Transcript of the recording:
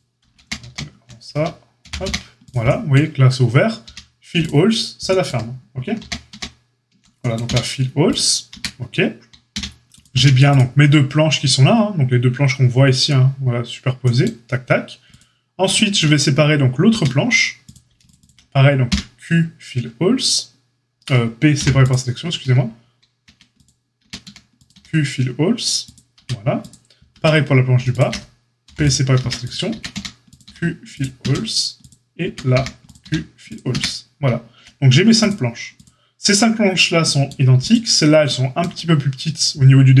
Ça, hop, voilà, vous voyez que là c'est ouvert. Fill Alls, ça la ferme, ok. Voilà, donc là, Fill Alls, ok. J'ai bien donc mes deux planches qui sont là, hein, donc les deux planches qu'on voit ici, hein, voilà, superposées, tac tac. Ensuite, je vais séparer donc l'autre planche. Pareil, donc Q, Fill Alls, P séparé par sélection, excusez-moi. Q, Fill Alls, voilà. Pareil pour la planche du bas, P séparé par sélection, Q, Fill Alls, et là, Q, Fill Alls, voilà. Donc j'ai mes 5 planches. Ces 5 planches-là sont identiques, celles-là, elles sont un petit peu plus petites au niveau du